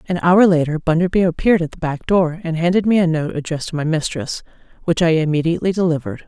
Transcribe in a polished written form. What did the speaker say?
An hour later, Bunderby appeared at the back door and handed me a note addressed to my mistress, which I immediately delivered.